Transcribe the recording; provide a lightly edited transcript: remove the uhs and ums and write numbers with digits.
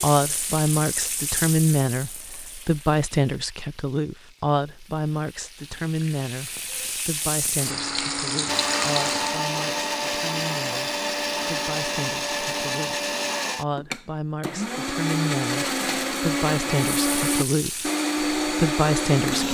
awed by Mark's determined manner. The bystanders kept aloof. Awed by Mark's determined manner. The bystanders kept aloof. Awed by Mark's determined manner. The bystanders kept aloof. Awed by Mark's determined manner. The bystanders kept aloof. The bystanders